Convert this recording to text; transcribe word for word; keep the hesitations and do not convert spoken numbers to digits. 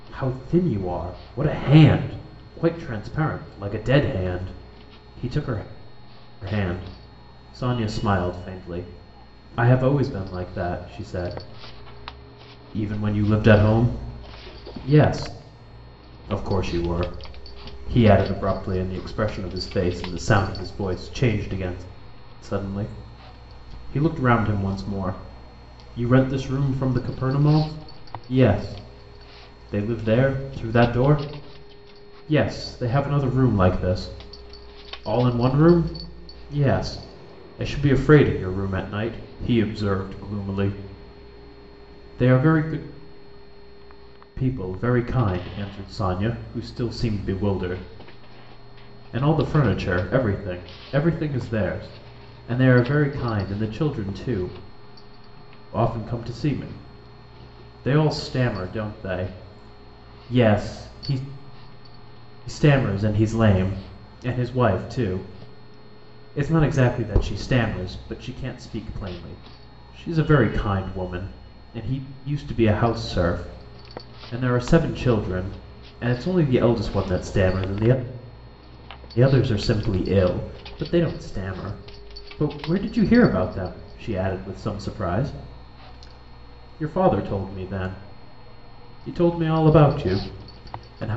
How thin you are! What a hand! Quite transparent, like a dead hand. He took her hand. Sonia smiled faintly. I have always been like that, she said. Even when you lived at home? Yes. Of course you were. He added abruptly, and the expression of his face and the sound of his voice changed again suddenly. He looked round him once more. You rent this room from the Capernaumals? Yes. They live there, through that door? Yes, they have another room like this. All in one room? Yes. I should be afraid of your room at night, he observed gloomily. They are very good people, very kind, answered Sonia, who still seemed bewildered. And all the furniture, everything, everything is theirs. And they are very kind, and the children, too, often come to see me. They all stammer, don't they? Yes, he, he stammers, and he's lame. And his wife, too. It's not exactly that she stammers, but she can't speak plainly. She's a very kind woman, and he used to be a house serf. And there are seven children, and it's only the eldest one that stammers, and the, the others are simply ill, but they don't stammer. But where did you hear about them? She added with some surprise. Your father told me then. He told me all about you.